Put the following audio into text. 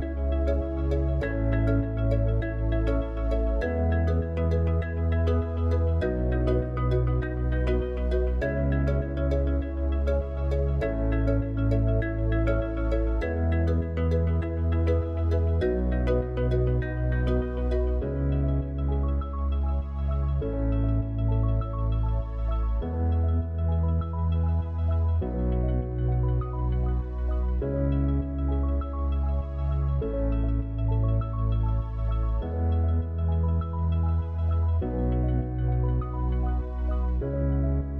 (no speech)